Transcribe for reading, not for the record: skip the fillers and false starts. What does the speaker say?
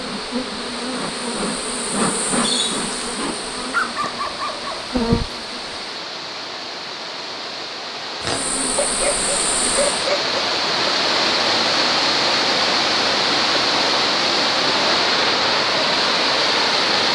(no speech)